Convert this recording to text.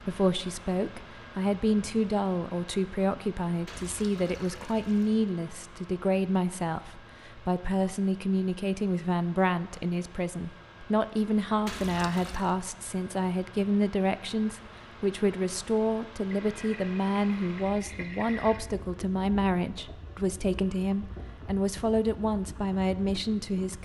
Before she spoke, I had been too dull or too preoccupied to see that it was quite needless to degrade myself by personally communicating with Van Brandt in his prison. Not even half an hour had passed since I had given the directions which would restore to liberty the man who was the one obstacle to my marriage. It was taken to him, and was followed at once by my admission to his